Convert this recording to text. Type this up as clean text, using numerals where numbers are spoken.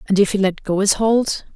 And if you let go as hold,